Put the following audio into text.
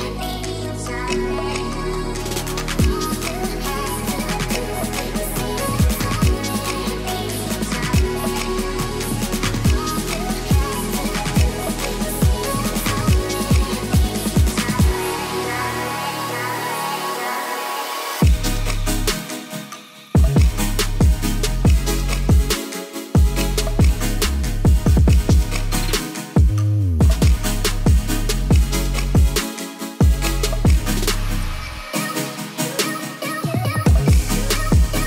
(no speech)